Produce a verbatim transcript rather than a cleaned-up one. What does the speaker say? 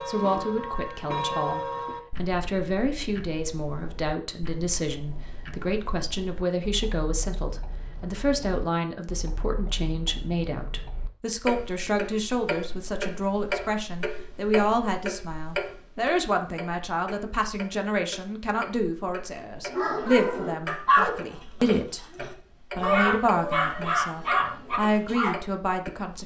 Sir Walter would quit Kellynch Hall, and after a very few days more of doubt and indecision, the great question of whither he should go was settled, and the first outline of this important change made out. The sculptor shrugged his shoulders with such a droll expression that we all had to smile. "There is one thing, my child, that the passing generation cannot do for its heirs. Live for them, luckily." Did it? But I made a bargain with myself. I agreed to abide the consequences.